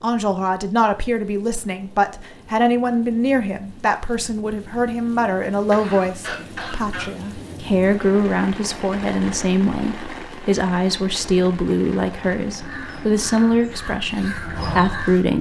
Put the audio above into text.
Enjolras did not appear to be listening, but had anyone been near him, that person would have heard him mutter in a low voice, "Patria." Hair grew around his forehead in the same way. His eyes were steel blue like hers, with a similar expression, half brooding,